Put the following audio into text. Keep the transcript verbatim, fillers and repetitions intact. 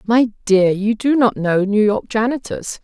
My dear, you do not know New York janitors.